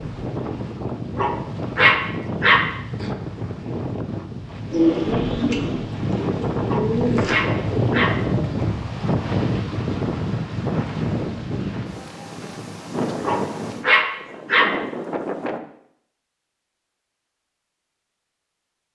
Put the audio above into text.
(no speech)